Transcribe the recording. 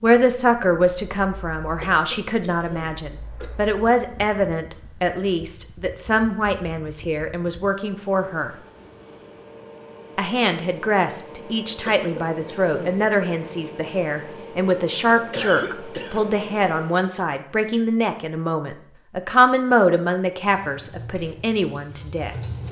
Where the succour was to come from, or how, she could not imagine, but it was evident at least that some white man was here and was working for her. A hand had grasped each tightly by the throat, another hand seized the hair, and with a sharp jerk pulled the head on one side, breaking the neck in a moment, a common mode among the Kaffirs of putting anyone to death.